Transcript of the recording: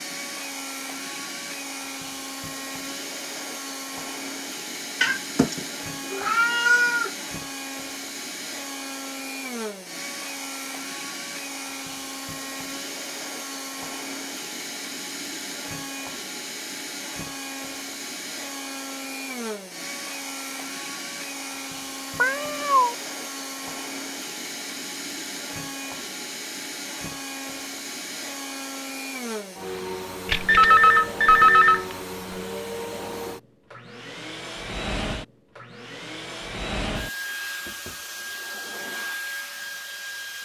(no speech)